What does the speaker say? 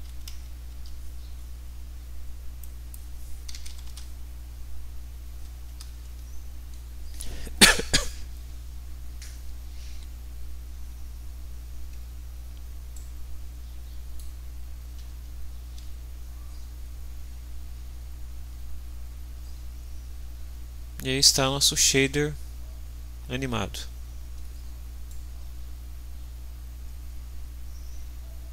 E aí está o nosso shader animado.